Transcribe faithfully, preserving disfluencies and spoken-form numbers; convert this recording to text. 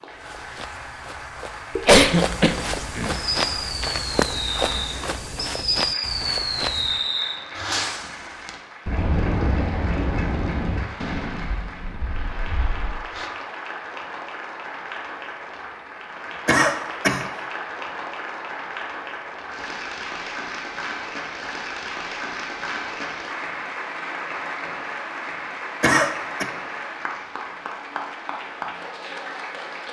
(no speech)